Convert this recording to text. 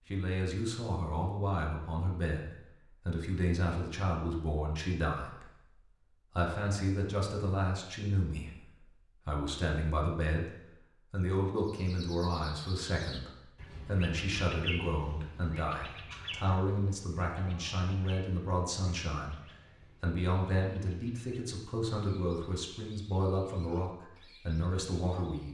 She lay as you saw her all the while upon her bed, and a few days after the child was born, she died. I fancy that just at the last she knew me. I was standing by the bed, and the old look came into her eyes for a second, and then she shuddered and groaned and died, towering amidst the bracken and shining red in the broad sunshine, and beyond them into deep thickets of close undergrowth where springs boil up from the rock and nourish the water weed.